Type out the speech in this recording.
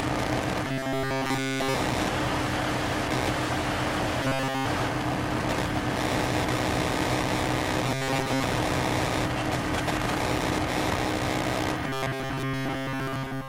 (no speech)